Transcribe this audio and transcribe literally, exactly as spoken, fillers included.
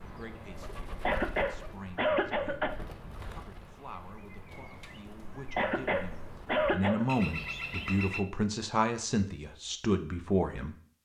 Great haste came and sprained his leg, covered the flower with the cloth the old witch had given him. And in a moment the beautiful Princess Hyacinthia stood before him.